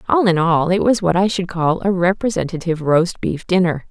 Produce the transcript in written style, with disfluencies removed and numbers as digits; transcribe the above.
All in all, it was what I should call a representative roast beef dinner.